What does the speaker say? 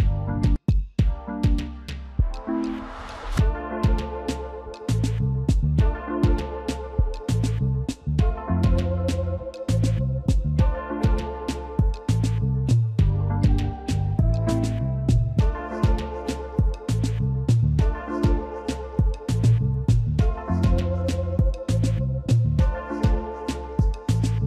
(no speech)